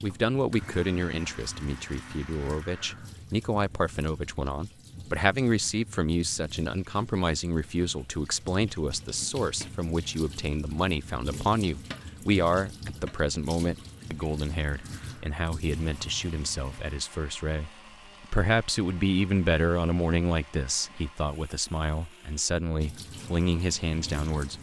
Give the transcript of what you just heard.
We've done what we could in your interest, Dmitry Fyodorovich, Nikolai Parfenovich went on. But having received from you such an uncompromising refusal to explain to us the source from which you obtained the money found upon you, we are, at the present moment, golden-haired, and how he had meant to shoot himself at his first ray. Perhaps it would be even better on a morning like this, he thought with a smile, and suddenly, flinging his hands downwards,